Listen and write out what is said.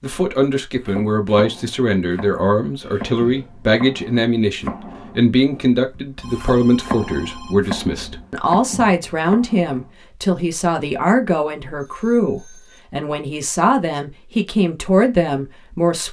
The foot under Skippon were obliged to surrender their arms, artillery, baggage and ammunition, and being conducted to the Parliament's quarters, were dismissed. All sides round him, till he saw the Argo and her crew. And when he saw them, he came toward them, more